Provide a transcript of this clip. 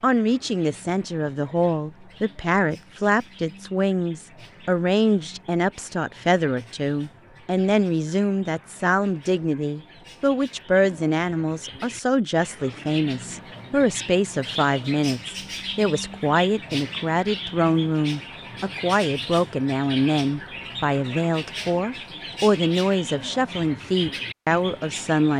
On reaching the center of the hall, the parrot flapped its wings, arranged an upstart feather or two, and then resumed that solemn dignity for which birds and animals are so justly famous. For a space of 5 minutes, there was quiet in the crowded throne room, a quiet broken now and then by a veiled fork or the noise of shuffling feet, hour of sunlight.